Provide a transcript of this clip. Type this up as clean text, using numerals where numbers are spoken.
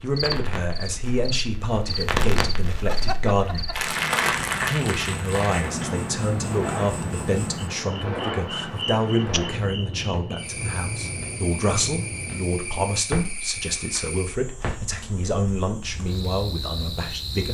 He remembered her as he and she parted at the gate of the neglected garden, anguish in her eyes as they turned to look after the bent and shrunken figure of Dalrymple carrying the child back to the house. Lord Russell? Lord Palmerston? Suggested Sir Wilfrid, attacking his own lunch meanwhile with unabashed vigour.